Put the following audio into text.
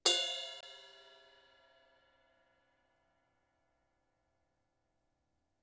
(no speech)